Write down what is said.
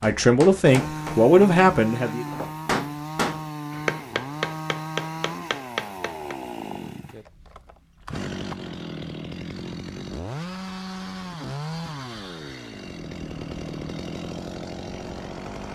I tremble to think what would have happened had the...